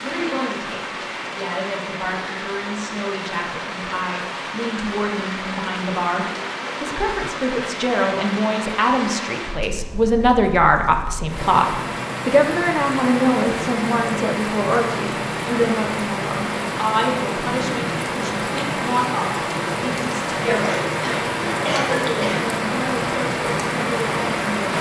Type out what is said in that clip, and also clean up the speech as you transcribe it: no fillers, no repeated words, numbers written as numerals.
What are you going to take? Yeah, I went to the barkeeper in a snowy jacket and tie, leaned toward him from behind the bar. His preference for Fitzgerald and Moy's Adams Street place was another yard off the same plot. The governor and I have a mill with some wines yet before Orchard, and then nothing more. I will punishment which you think not of. It is terrible.